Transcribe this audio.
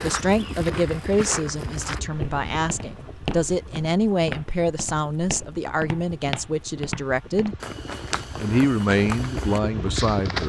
The strength of a given criticism is determined by asking, does it in any way impair the soundness of the argument against which it is directed? And he remained lying beside her.